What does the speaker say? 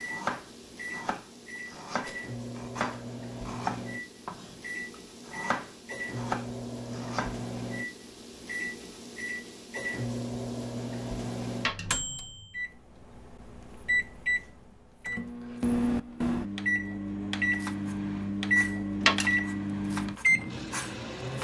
(no speech)